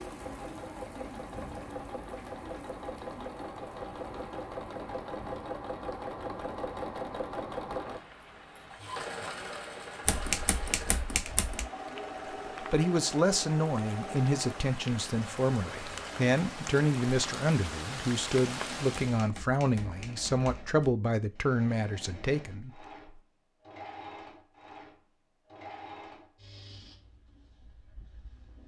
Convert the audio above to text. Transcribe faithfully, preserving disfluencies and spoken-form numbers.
But he was less annoying in his attentions than formerly. Then, turning to Mister Underwood, who stood looking on frowningly, somewhat troubled by the turn matters had taken,